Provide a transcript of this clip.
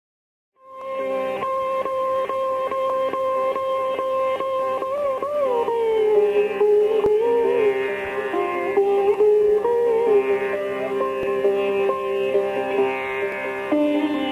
(no speech)